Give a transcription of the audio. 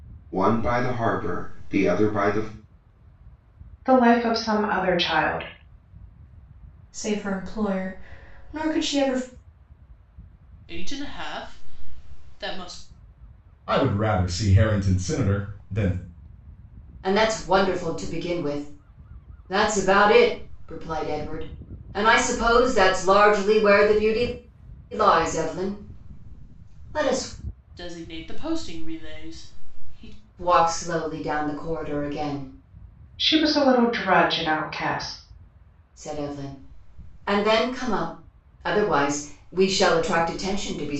one by the harbor, the other by the life of some other child. Save her employer, nor could she ever 8.5? That must... I would rather see Harrington senator than... And that's wonderful to begin with. That's about it, replied Edward. And I suppose that's largely where the beauty lies, Evelyn. Let us designate the posting relays. He walked slowly down the corridor again. She was a little drudge and outcast, said Evelyn. And then come up. Otherwise, we shall attract attention to be